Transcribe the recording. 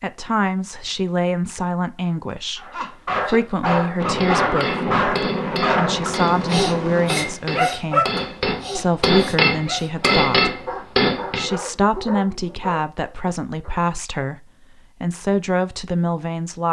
At times, she lay in silent anguish. Frequently, her tears broke forth, and she sobbed until weariness overcame her, self weaker than she had thought. She stopped an empty cab that presently passed her, and so drove to the Milvains' lodge.